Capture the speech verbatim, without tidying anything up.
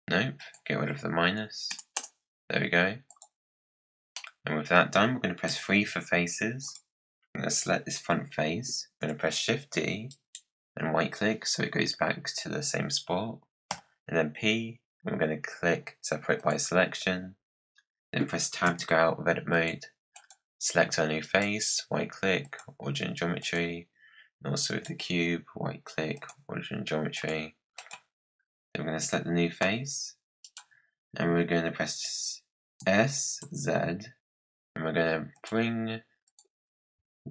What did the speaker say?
Nope, get rid of the minus. There we go. And with that done, we're going to press three for faces. I'm going to select this front face. I'm going to press Shift D and right click so it goes back to the same spot. And then P, I'm going to click separate by selection. Then press Tab to go out of edit mode. Select our new face, right click, origin and geometry. And also with the cube, right click, origin and geometry. Then we're going to select the new face. And we're going to press S, Z. And we're going to bring